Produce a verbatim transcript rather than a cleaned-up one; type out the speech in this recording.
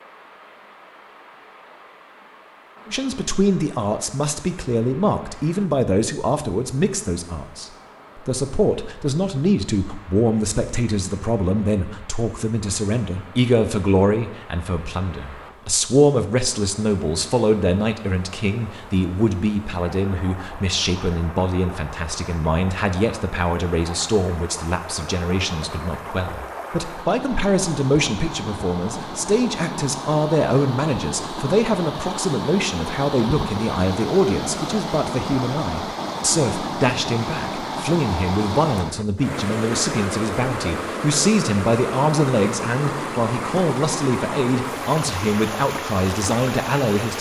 Distinctions between the arts must be clearly marked, even by those who afterwards mix those arts. The support does not need to warm the spectators of the problem, then talk them into surrender, eager for glory and for plunder. A swarm of restless nobles followed their knight-errant king, the would-be paladin who, misshapen in body and fantastic in mind, had yet the power to raise a storm which the lapse of generations could not quell. But by comparison to motion picture performers, stage actors are their own managers, for they have an approximate notion of how they look in the eye of the audience, which is but the human eye. Surf dashed him back, flinging him with violence on the beach among the recipients of his bounty, who seized him by the arms and legs and, while he called lustily for aid, answered him with outcries designed to allay his